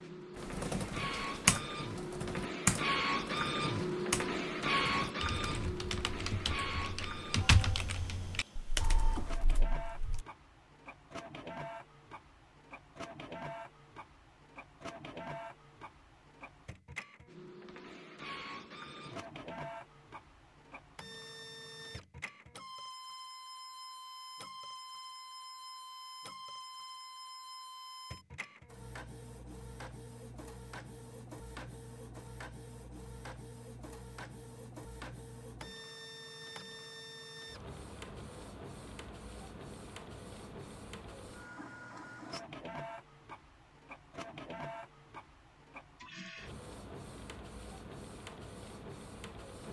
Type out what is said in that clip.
(no speech)